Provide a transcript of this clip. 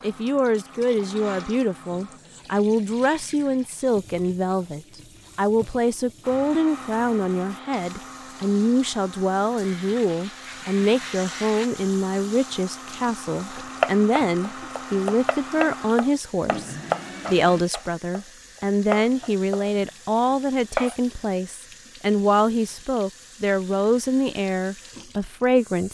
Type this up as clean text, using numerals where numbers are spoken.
If you are as good as you are beautiful, I will dress you in silk and velvet. I will place a golden crown on your head, and you shall dwell and rule, and make your home in my richest castle." And then he lifted her on his horse, the eldest brother, and then he related all that had taken place, and while he spoke, there rose in the air a fragrance